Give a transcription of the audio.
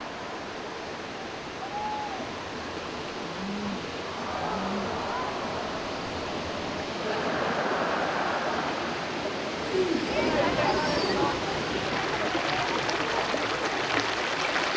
(no speech)